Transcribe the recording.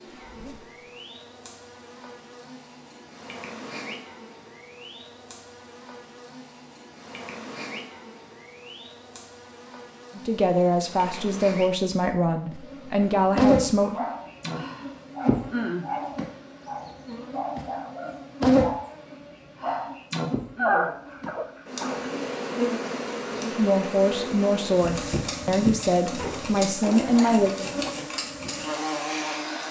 Together as fast as their horses might run, and Galahad smote nor horse nor sword. There he said, "My sin and my wickedness